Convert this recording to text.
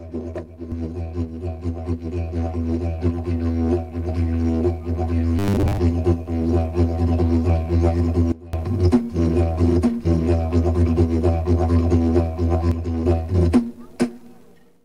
(no speech)